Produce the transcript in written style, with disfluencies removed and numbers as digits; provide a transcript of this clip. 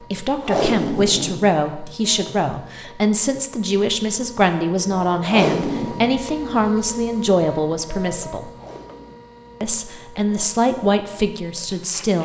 If Dr. Kemp wished to row, he should row, and since the Jewish Mrs. Grundy was not on hand, anything harmlessly enjoyable was permissible. And the slight white figure stood still